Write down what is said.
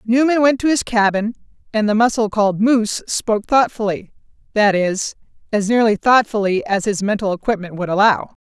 Newman went to his cabin, and the muscle called Moose spoke thoughtfully. That is, as nearly thoughtfully as his mental equipment would allow.